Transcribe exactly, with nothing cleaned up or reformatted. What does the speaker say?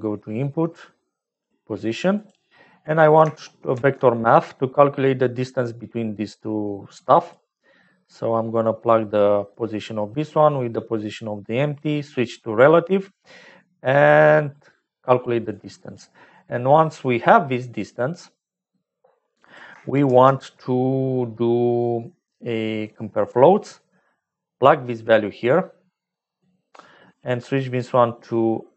go to input, position, and I want a vector math to calculate the distance between these two stuff. So I'm going to plug the position of this one with the position of the empty, switch to relative, and calculate the distance. And once we have this distance, we want to do a compare floats, plug this value here, and switch this one to